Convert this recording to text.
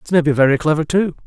It's maybe very clever too.